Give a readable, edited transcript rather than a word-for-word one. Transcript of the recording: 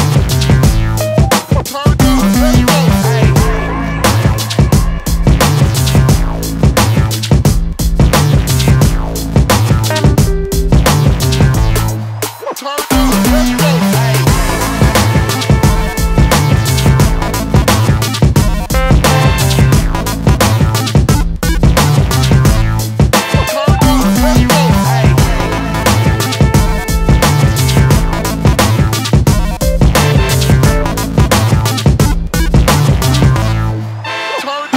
(no speech)